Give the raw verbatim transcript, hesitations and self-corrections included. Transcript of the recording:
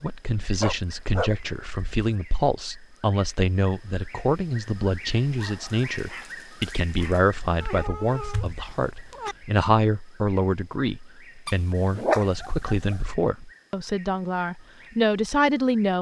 What can physicians conjecture from feeling the pulse, unless they know that according as the blood changes its nature, it can be rarefied by the warmth of the heart in a higher or lower degree, and more or less quickly than before? Oh, said Danglars. No, decidedly no.